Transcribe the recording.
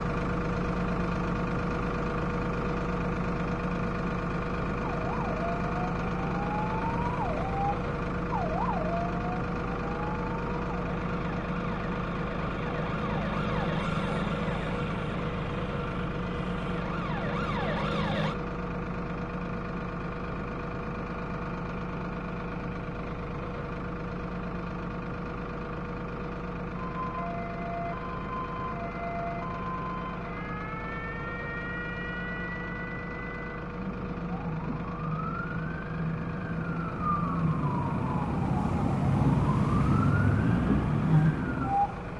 (no speech)